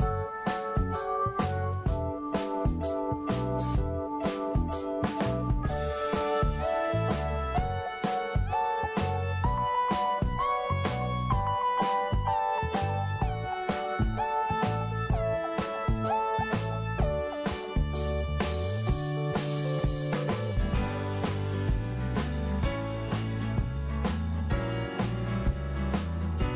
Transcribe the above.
(no speech)